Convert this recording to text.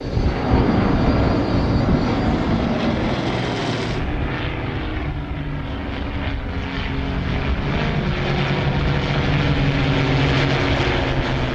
(no speech)